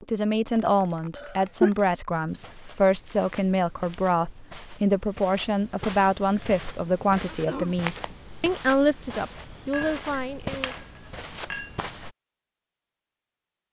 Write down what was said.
To the meat and almond add some breadcrumbs, first soak in milk or broth, in the proportion of about 1/5 of the quantity of the meat. And lift it up. You will find